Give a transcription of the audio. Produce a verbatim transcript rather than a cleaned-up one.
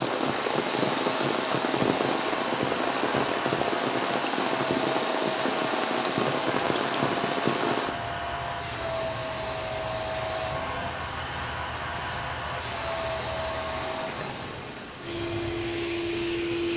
(no speech)